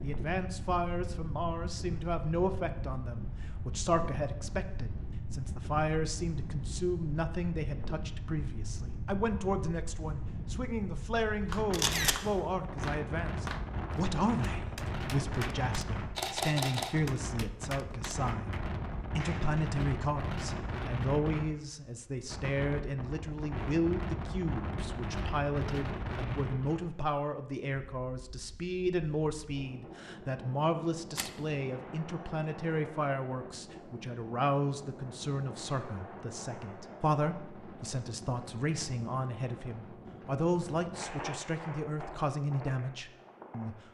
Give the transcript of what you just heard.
The advanced fires from Mars seemed to have no effect on them, which Sarka had expected, since the fires seemed to consume nothing they had touched previously. I went toward the next one, swinging the flaring hose in a slow arc as I advanced. "What are they?" whispered Jasper, standing fearlessly at Sarka's side. "Interplanetary cars." And always, as they stared and literally willed the cubes which piloted and were the motive power of the air cars to speed and more speed, that marvelous display of interplanetary fireworks which had aroused the concern of Sarka II. "Father," he sent his thoughts racing on ahead of him, "are those lights which are striking the Earth causing any damage?"